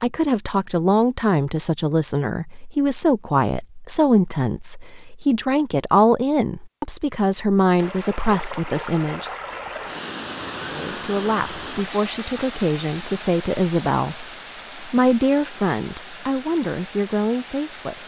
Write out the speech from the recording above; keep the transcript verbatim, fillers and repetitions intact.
I could have talked a long time to such a listener. He was so quiet, so intense. He drank it all in, perhaps because her mind was oppressed with this image. To elapse before she took occasion to say to Isabel, "My dear friend, I wonder if you're growing faithless."